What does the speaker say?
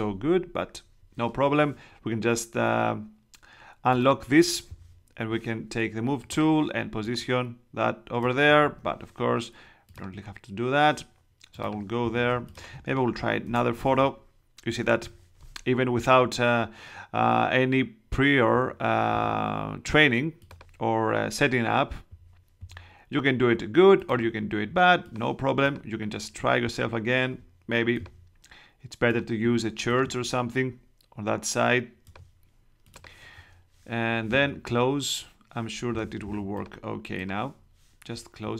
so good, but no problem. We can just unlock this and we can take the move tool and position that over there. But of course, we don't really have to do that. So I will go there. Maybe we'll try another photo. You see that even without any prior training or setting up, you can do it good or you can do it bad, no problem. You can just try yourself again. Maybe it's better to use a church or something on that side. And then close. I'm sure that it will work okay now. Just close